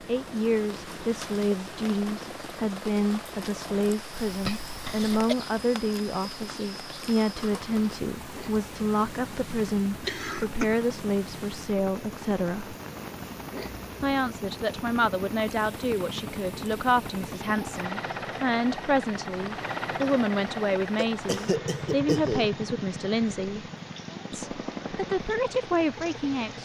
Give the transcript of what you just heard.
8 years his slave's duties had been at the slave prison, and among other daily offices he had to attend to was to lock up the prison, prepare the slaves for sale, etc. I answered that my mother would no doubt do what she could to look after Mrs. Hanson, and presently the woman went away with Maisie, leaving her papers with Mr. Lindsay. But the primitive way of breaking out